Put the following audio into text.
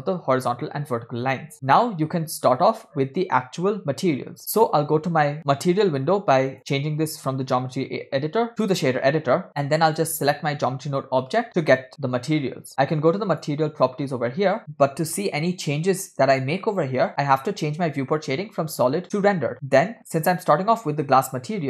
the horizontal and vertical lines. Now you can start off with the actual materials. So I'll go to my material window by changing this from the geometry editor to the shader editor, and then I'll just select my geometry node object to get the materials. I can go to the material properties over here, but to see any changes that I make over here, I have to change my viewport shading from solid to rendered. Then, since I'm starting off with the glass material,